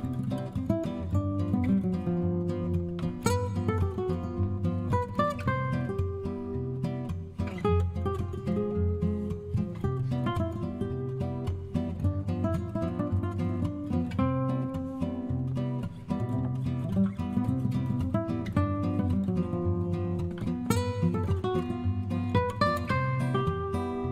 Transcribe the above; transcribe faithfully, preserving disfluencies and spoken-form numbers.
(no speech)